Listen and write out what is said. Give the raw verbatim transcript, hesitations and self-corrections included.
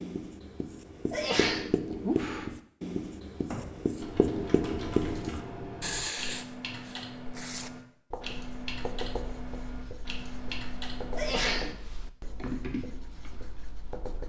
Oof.